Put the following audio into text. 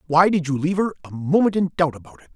Why did you leave her a moment in doubt about it?